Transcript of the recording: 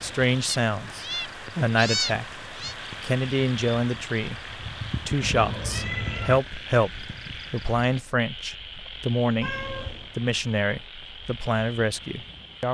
Strange sounds. A night attack. Kennedy and Joe in the tree. 2 shots. Help, help. Reply in French. The morning. The missionary. The plan of rescue.